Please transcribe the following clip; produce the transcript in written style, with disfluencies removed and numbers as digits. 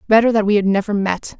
Better that we had never met.